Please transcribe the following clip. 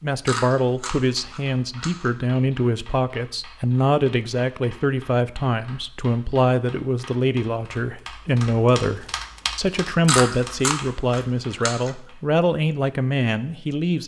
Master Bartle put his hands deeper down into his pockets and nodded exactly 35 times to imply that it was the Lady Lodger and no other. "Such a tremble, Betsy," replied Mrs. Rattle. "Rattle ain't like a man. He leaves